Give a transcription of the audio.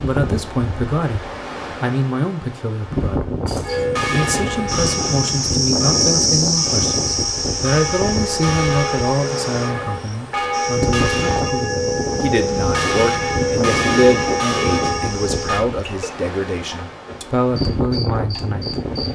But at this point, Pagadi, I mean my own peculiar Pagadi, made such impressive motions to me not to ask any more questions, that I could only see him look at all the silent company until he was perfectly. He did not work, and yet he lived and ate, and was proud of his degradation. Spell at the willing mind tonight.